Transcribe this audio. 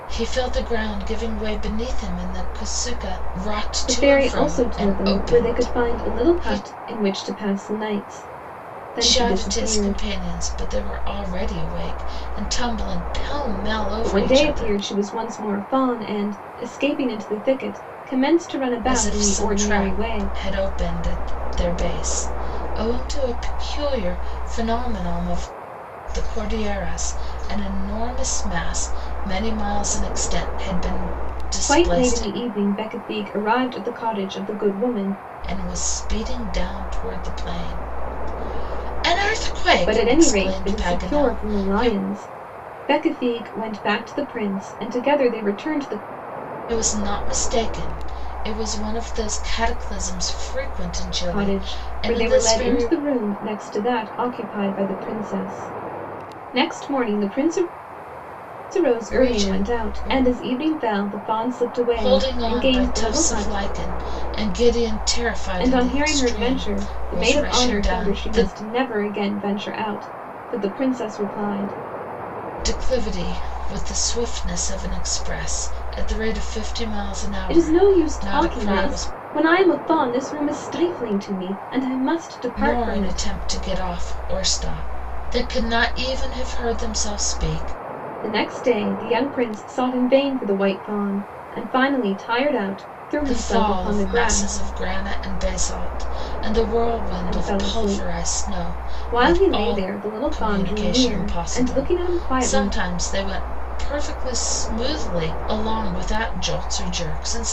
He felt the ground giving way beneath him, and the Kasuga rocked to and from also told them where they could find a little hut in which to pass the night. Then shouted to his companions, but they were already awake and tumbling pell-mell over each other. When day appeared, she was once more a fawn, and, escaping into the thicket, commenced to run about in the ordinary way. Had opened at their base, owing to a peculiar phenomenon of the Cordilleras. An enormous mass, many miles in extent, had been displaced. Quite late in the evening, Bécafigue arrived at the cottage of the good woman, and was speeding down toward the plain. An earthquake! But at any rate, they were secure from the lions. Bécafigue went back to the prince, and together they returned to the... It was not mistaken. It was one of those cataclysms frequent in Chile, cottage, and they were led into the room next to that occupied by the princess. Next morning, the prince arose early and went out, and as evening fell, the fawn slipped away and gained the little hut. And Gideon, terrified and on hearing her adventure, the maid of honor told her she must never again venture out. But the princess replied, "Declivity, with the swiftness of an express, at the rate of 50 miles an hour. It is no use talking thus. When I am a fawn, this room is stifling to me, and I must depart from it." Nor an attempt to get off or stop. They could not even have heard themselves speak. The next day, the young prince sought in vain for the white fawn, and finally, tired out, threw himself upon the grass. Masses of granite and basalt, and the whirlwind of pulverized snow. While he lay there, the little fawn drew near, and looking at him quietly, sometimes they went perfectly smoothly along without jolts or jerks, and